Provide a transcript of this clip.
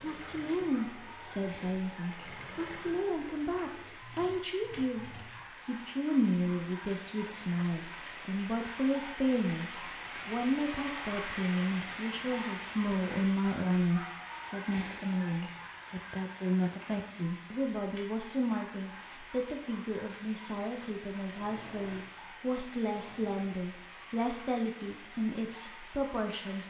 Maximilian, said Harrington. Maximilian, come back. I entreat you. He drew near with a sweet smile, and but for his paleness, one might have thought him in his usual health. No, in my honor, said Maximilian, but that will not affect you. Everybody was remarking that the figure of Messiah Satan of Halsbury was less slender, less delicate in its proportions